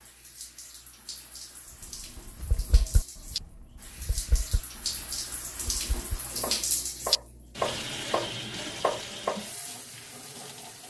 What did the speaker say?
(no speech)